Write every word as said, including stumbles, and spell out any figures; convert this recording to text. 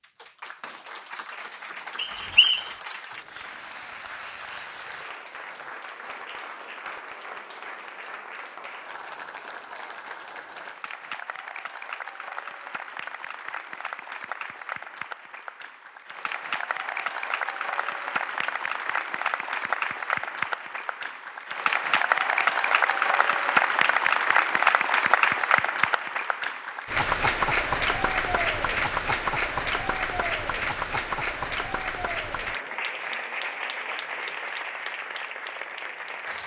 (no speech)